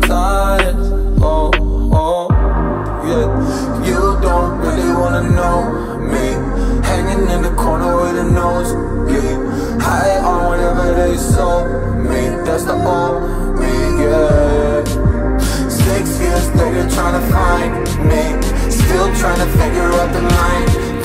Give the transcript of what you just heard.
tired. Yeah. You don't really wanna know me, hanging in the corner with a nosebleed, high on whatever they sold me. That's the old me, yeah. 6 years later trying to find me, still trying to figure out the line.